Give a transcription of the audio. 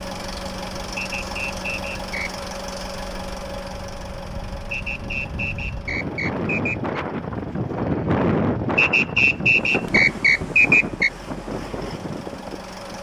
(no speech)